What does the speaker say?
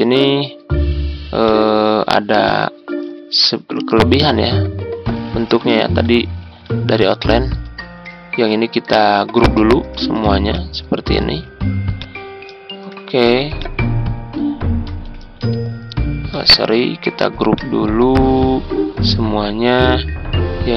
Ini ada kelebihan ya bentuknya ya, tadi dari outline. Yang ini kita grup dulu semuanya seperti ini. Oke. Sorry, kita grup dulu semuanya.